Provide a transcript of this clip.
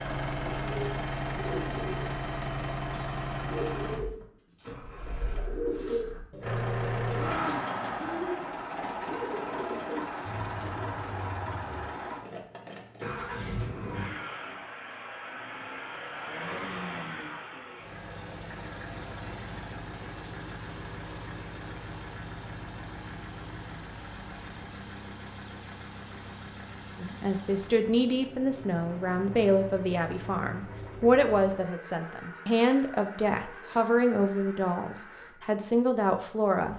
As they stood knee-deep in the snow round the bailiff of the Abbey farm, what it was that had sent them. The hand of death, hovering over the dolls, had singled out Flora